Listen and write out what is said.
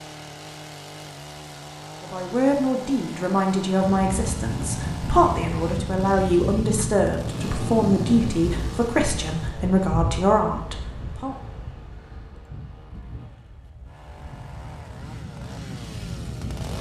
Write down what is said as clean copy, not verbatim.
By word nor deed reminded you of my existence, partly in order to allow you undisturbed to perform the duty of a Christian in regard to your aunt.